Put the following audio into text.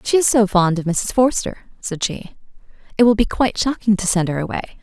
"She is so fond of Mrs. Forster," said she. "It will be quite shocking to send her away.